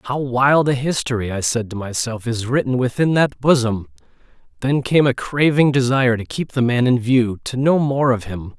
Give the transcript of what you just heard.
How wild a history, I said to myself, is written within that bosom. Then came a craving desire to keep the man in view, to know more of him.